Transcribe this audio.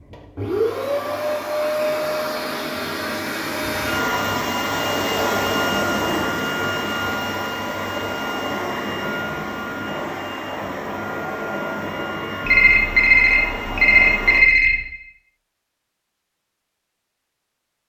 (no speech)